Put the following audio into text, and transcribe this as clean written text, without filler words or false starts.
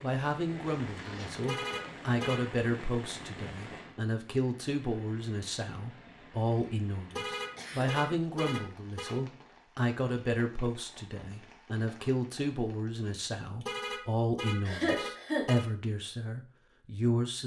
By having grumbled a little, I got a better post today, and have killed 2 boars and a sow, all enormous. By having grumbled a little, I got a better post today, and have killed 2 boars and a sow, all enormous. Ever, dear sir, yours